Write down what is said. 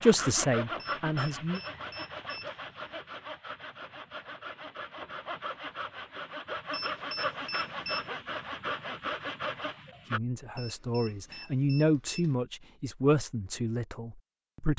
just the same, and has... into her stories, and you know too much is worse than too little.